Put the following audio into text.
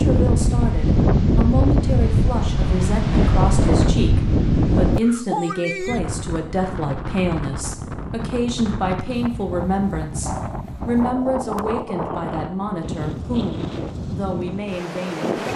Treville started. A momentary flush of resentment crossed his cheek, but instantly gave place to a death-like paleness, occasioned by painful remembrance awakened by that monitor who, though we may in vain